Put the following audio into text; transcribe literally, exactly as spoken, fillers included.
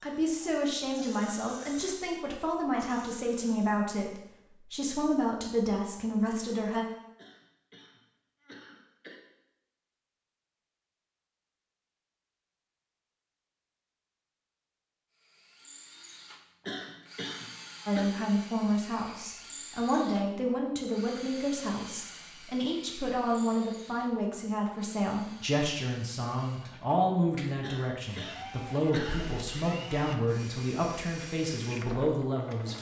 I'd be so ashamed of myself, and just think what Father might have to say to me about it." She swung about to the desk and rested her head. Behind the former's house, and one day they went to the wigmaker's house, and each put on one of the fine wigs he had for sale. Gesture and song all moved in that direction. The flow of people smoked downward until the upturned faces were below the level of his